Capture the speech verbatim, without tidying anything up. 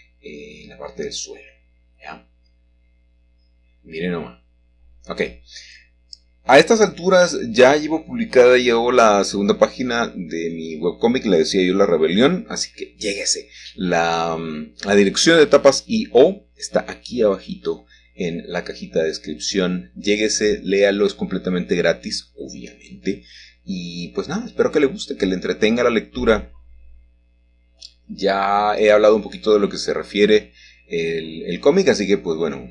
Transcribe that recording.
eh, la parte del suelo. ¿Ya? Miren nomás. Ok. A estas alturas ya llevo publicada yo la segunda página de mi webcomic, le decía yo La Rebelión, así que lléguese. La, la dirección de Tapas punto i o está aquí abajito en la cajita de descripción. Lléguese, léalo, es completamente gratis, obviamente. Y pues nada, espero que le guste, que le entretenga la lectura. Ya he hablado un poquito de lo que se refiere el, el cómic, así que pues bueno,